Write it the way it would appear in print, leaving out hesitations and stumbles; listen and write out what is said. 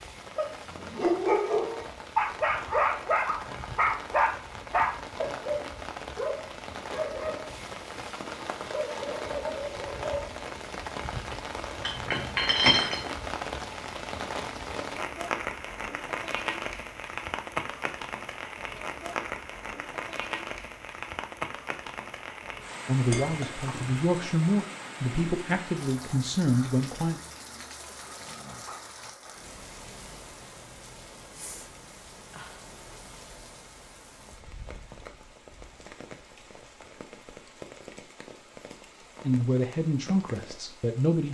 One of the wildest parts of the Yorkshire Moor, the people actively concerned went quiet. And where the head and trunk rests, but nobody